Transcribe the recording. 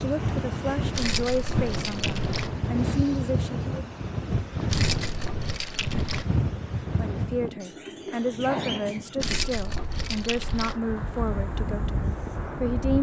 She looked with a flushed and joyous face on them, and seemed as if she would but he feared her, and his love for her, and stood still, and durst not move forward to go to her, for he deemed